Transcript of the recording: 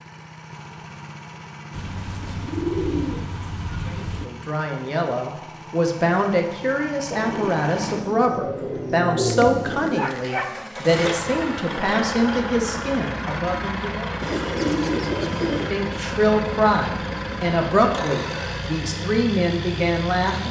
Dry and yellow, was bound a curious apparatus of rubber, bound so cunningly that it seemed to pass into his skin above and below. A big shrill cry, and abruptly these three men began laughing.